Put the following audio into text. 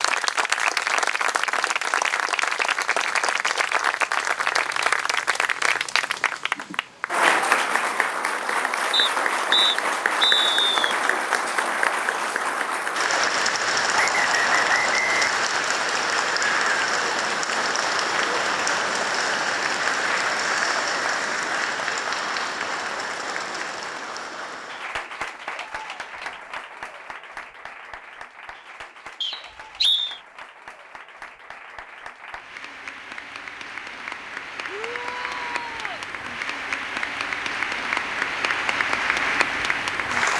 (no speech)